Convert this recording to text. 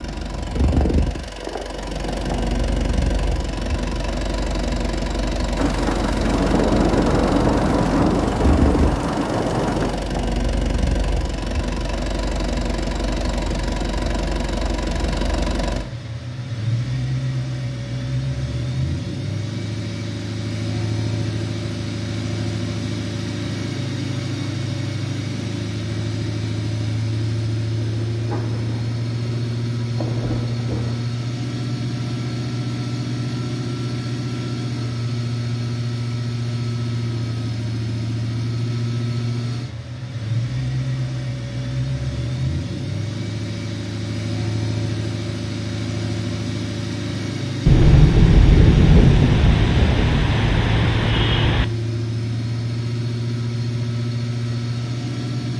(no speech)